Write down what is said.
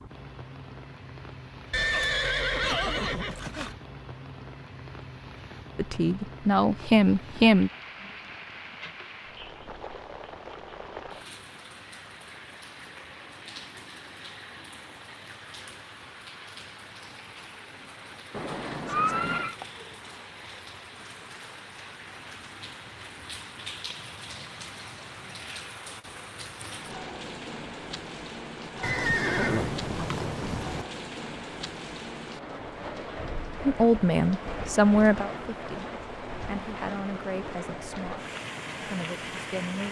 Fatigue. No, him. An old man, somewhere about 50, and he had on a grey peasant smock, one of which was getting